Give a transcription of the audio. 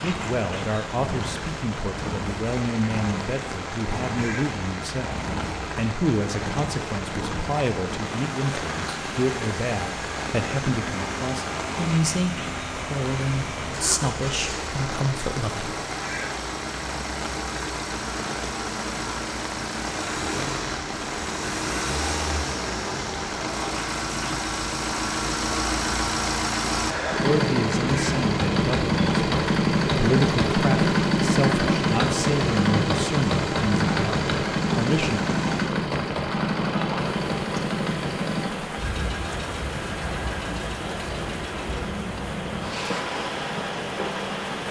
Think well at our author's speaking portrait of the well-known man in Bedford who had no root in himself, and who, as a consequence, was pliable to any influence, good or bad, that happened to come across him. Uneasy, boring, snobbish, and comfort-loving. Worldly is unseen and government, political craft, selfish, not savoring nor discerning of things of God, omniscient.